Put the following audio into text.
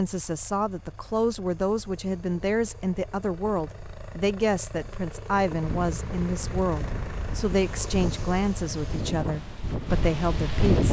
princesses saw that the clothes were those which had been theirs in the other world, they guessed that Prince Ivan was in this world, so they exchanged glances with each other, but they held their peace.